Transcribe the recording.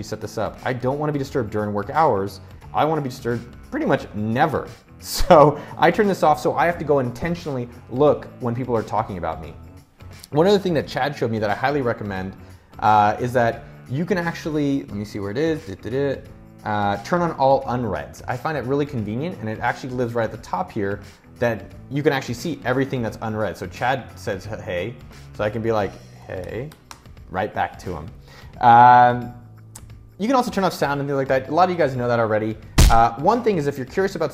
set this up. I don't want to be disturbed during work hours. I want to be disturbed pretty much never. So I turn this off, so I have to go intentionally look when people are talking about me. One other thing that Chad showed me that I highly recommend is that you can actually, let me see where it is, turn on all unreads. I find it really convenient, and it actually lives right at the top here, that you can actually see everything that's unread. So Chad says, hey, so I can be like, hey, right back to him. You can also turn off sound and things like that. A lot of you guys know that already. One thing is, if you're curious about